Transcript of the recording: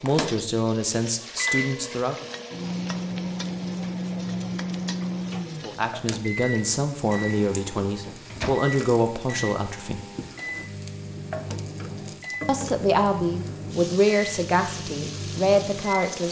Most are still, in a sense, students throughout. Action has begun in some form in the early 20s, will undergo a partial atrophy. Thus the Albie, with rare sagacity, read the characters